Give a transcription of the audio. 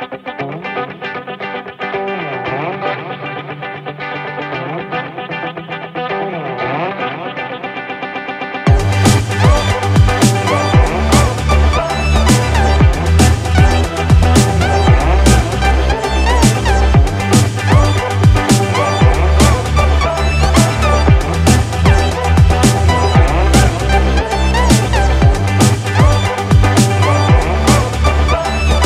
(no speech)